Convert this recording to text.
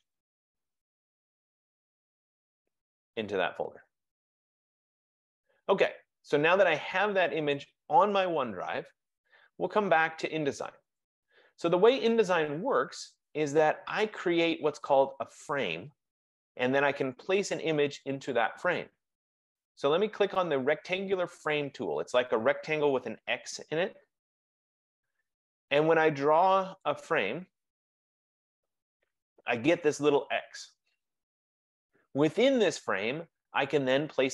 into that folder. Okay, so now that I have that image on my OneDrive, we'll come back to InDesign. So the way InDesign works is that I create what's called a frame, and then I can place an image into that frame. So let me click on the rectangular frame tool. It's like a rectangle with an X in it. And when I draw a frame, I get this little X. Within this frame, I can then place